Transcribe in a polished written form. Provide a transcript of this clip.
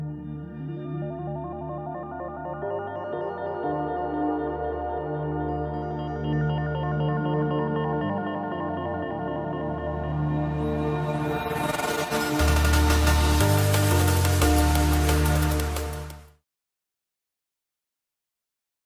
(no speech)